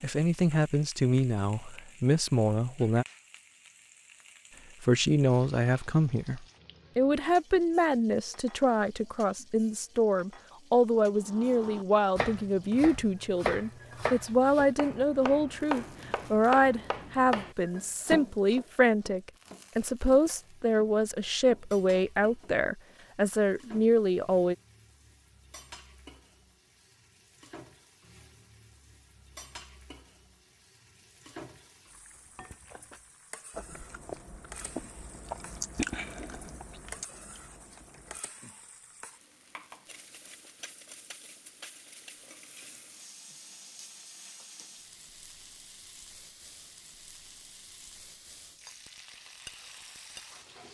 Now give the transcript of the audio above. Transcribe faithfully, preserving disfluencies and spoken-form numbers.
If anything happens to me now, Miss Mora will not, for she knows I have come here. It would have been madness to try to cross in the storm, although I was nearly wild thinking of you two children. It's while I didn't know the whole truth, or I'd have been simply frantic. And suppose there was a ship away out there, as there nearly always